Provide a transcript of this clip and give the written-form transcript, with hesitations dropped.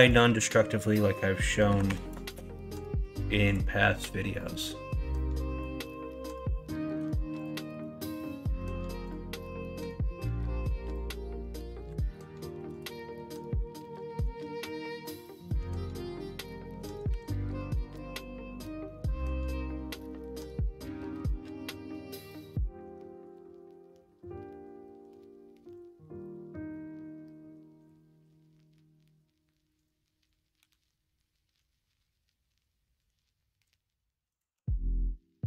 non-destructively like I've shown in past videos.